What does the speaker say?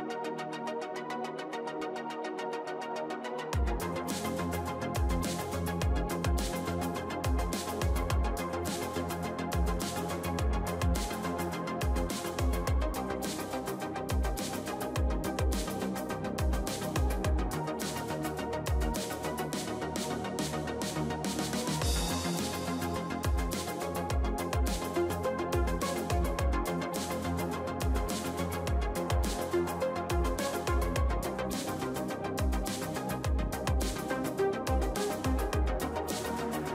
(no speech)